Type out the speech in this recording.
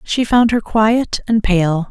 She found her quiet and pale.